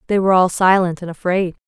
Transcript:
They were all silent and afraid.